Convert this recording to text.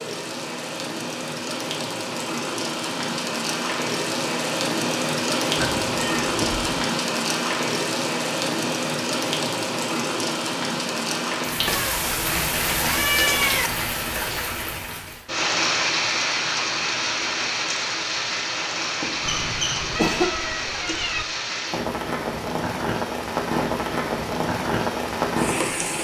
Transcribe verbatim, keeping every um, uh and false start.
(no speech)